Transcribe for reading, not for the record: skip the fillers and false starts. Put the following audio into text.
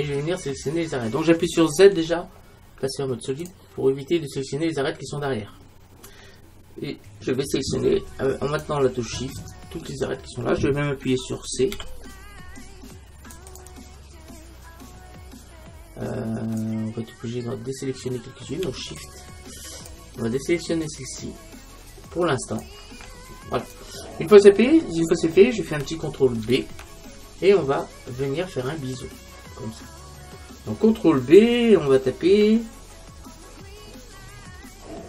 Et je vais venir sélectionner les arêtes. Donc j'appuie sur Z déjà, passer en mode solide, pour éviter de sélectionner les arêtes qui sont derrière. Et je vais sélectionner, en maintenant la touche Shift, toutes les arêtes qui sont là. Je vais même appuyer sur C. On va être obligé de désélectionner quelques-unes, donc Shift. On va désélectionner celle-ci pour l'instant. Voilà. Une fois c'est fait, je fais un petit CTRL B et on va venir faire un biseau comme ça. Donc CTRL B, on va taper